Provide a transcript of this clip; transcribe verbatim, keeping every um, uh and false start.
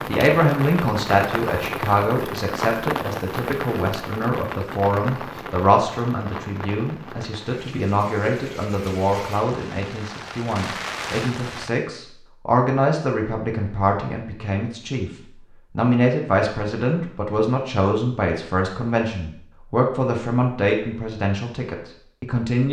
The Abraham Lincoln statue at Chicago is accepted as the typical Westerner of the Forum, the Rostrum, and the Tribune, as he stood to be inaugurated under the war cloud in eighteen sixty-one. eighteen fifty-six, organized the Republican Party and became its chief. Nominated vice president, but was not chosen by its first convention. Worked for the Fremont-Dayton presidential ticket. He continued